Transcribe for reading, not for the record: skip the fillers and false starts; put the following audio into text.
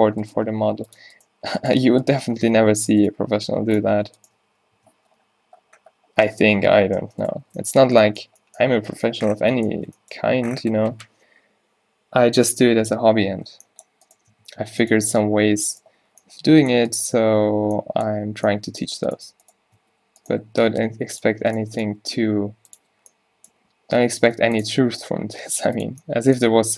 important for the model. You would definitely never see a professional do that. I think, I don't know. It's not like I'm a professional of any kind, you know. I just do it as a hobby, and I figured some ways of doing it, so I'm trying to teach those. But don't expect anything too... Don't expect any truth from this. I mean, as if there was